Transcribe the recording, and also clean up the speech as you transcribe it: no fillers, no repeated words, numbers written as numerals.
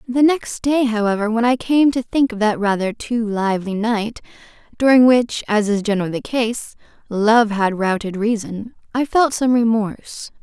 The next day, however, when I came to think of that rather too lively night, during which, as is generally the case, love had routed reason, I felt some remorse.